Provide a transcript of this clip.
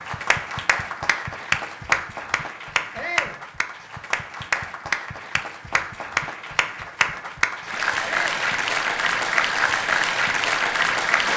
Hey, hey.